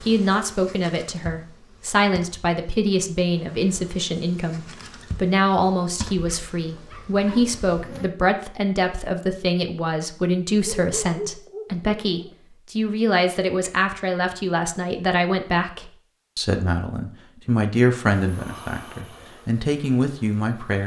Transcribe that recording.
He had not spoken of it to her, silenced by the piteous bane of insufficient income. But now almost he was free. When he spoke, the breadth and depth of the thing it was would induce her assent. "And Becky, do you realize that it was after I left you last night that I went back?" said Madeline, "to my dear friend and benefactor, and taking with you my prayer